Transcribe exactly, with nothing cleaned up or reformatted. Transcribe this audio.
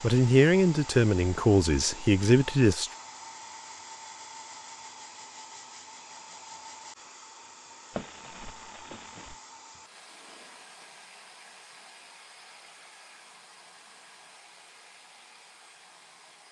But in hearing and determining causes, he exhibited a